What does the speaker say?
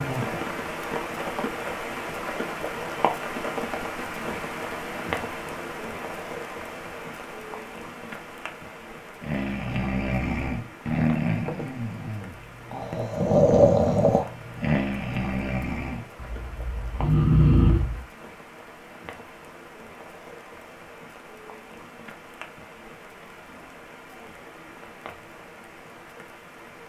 (no speech)